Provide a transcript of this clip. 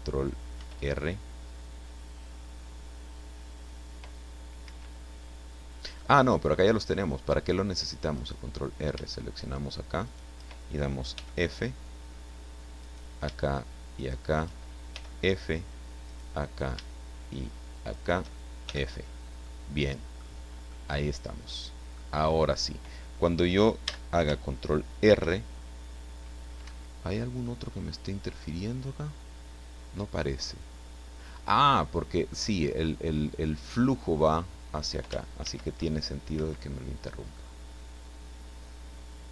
control R. Ah, no, pero acá ya los tenemos. ¿Para qué lo necesitamos? El control R. Seleccionamos acá y damos F. Acá y acá. F. Acá y acá. F. Bien. Ahí estamos. Ahora sí. Cuando yo haga control R, ¿hay algún otro que me esté interfiriendo acá? No parece. Ah, porque sí, el flujo va hacia acá, así que tiene sentido de que me lo interrumpa.